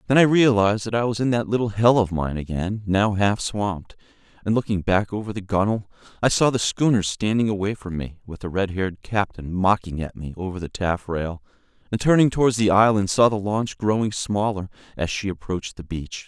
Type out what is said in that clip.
Then I realized that I was in that little hell of mine again, now half swamped. And looking back over the gunwale, I saw the schooner standing away from me, with the red-haired captain mocking at me over the taffrail, and turning towards the island saw the launch growing smaller as she approached the beach.